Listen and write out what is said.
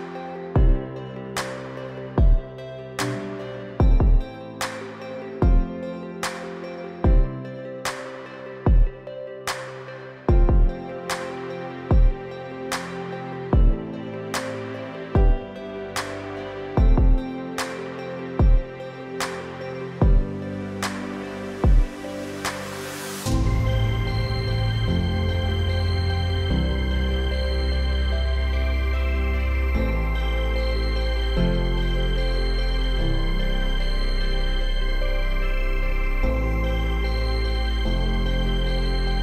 (no speech)